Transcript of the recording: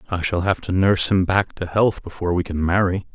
I shall have to nurse him back to health before we can marry.